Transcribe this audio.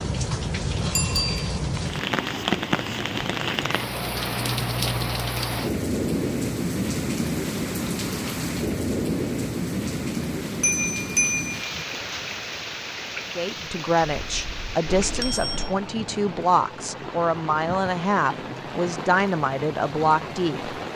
Gate to Greenwich, a distance of 22 blocks, or a mile and a half, was dynamited a block deep,